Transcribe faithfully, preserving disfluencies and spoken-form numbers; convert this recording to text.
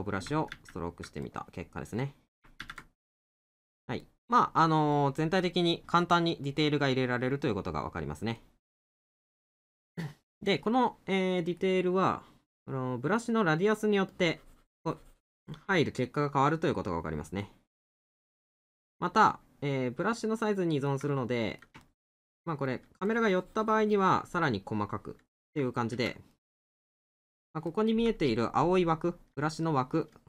ブラシをストロークしてみた結果ですね。はい。まあ、あのー、全体的に簡単にディテールが入れられるということがわかりますね。で、この、えー、ディテールは、あのー、ブラシのラディアスによって入る結果が変わるということがわかりますね。また、えー、ブラシのサイズに依存するので、まあこれ、カメラが寄った場合には、さらに細かくっていう感じで、まあ、ここに見えている青い枠、ブラシの枠、